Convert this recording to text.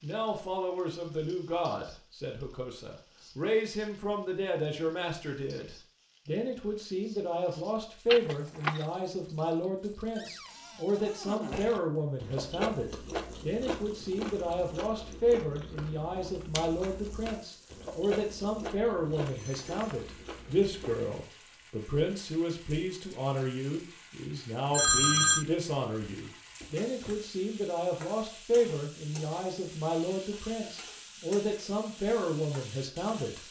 Now, followers of the new God, said Hokosa, raise him from the dead as your master did. Then it would seem that I have lost favor in the eyes of my lord the prince, or that some fairer woman has found it. Then it would seem that I have lost favor in the eyes of my lord the prince, or that some fairer woman has found it. This girl, the prince who is pleased to honor you, is now pleased to dishonor you. Then it would seem that I have lost favor in the eyes of my lord the prince, or that some fairer woman has found it.